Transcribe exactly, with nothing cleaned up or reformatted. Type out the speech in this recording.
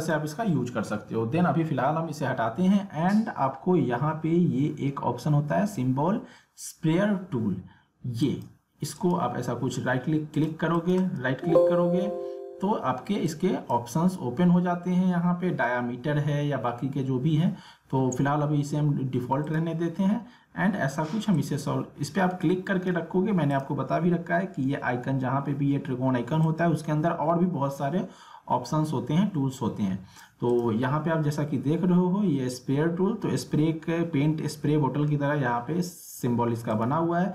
से आप इसका यूज कर सकते हो। देन अभी फिलहाल हम इसे हटाते हैं एंड आपको यहाँ पे ये एक ऑप्शन होता है सिंबल स्प्रेयर टूल, ये इसको आप ऐसा कुछ राइट क्लिक क्लिक करोगे, राइट क्लिक करोगे तो आपके इसके ऑप्शंस ओपन हो जाते हैं। यहाँ पे डायामीटर है या बाकी के जो भी हैं, तो फिलहाल अभी इसे हम डिफ़ॉल्ट रहने देते हैं एंड ऐसा कुछ हम इसे सॉल्व, इस पर आप क्लिक करके रखोगे। मैंने आपको बता भी रखा है कि ये आइकन जहाँ पे भी ये ट्रिगोन आइकन होता है उसके अंदर और भी बहुत सारे ऑप्शंस होते हैं, टूल्स होते हैं। तो यहाँ पे आप जैसा कि देख रहे हो ये स्प्रेयर टूल, तो स्प्रे के पेंट स्प्रे बोतल की तरह यहाँ पे सिंबल इसका बना हुआ है।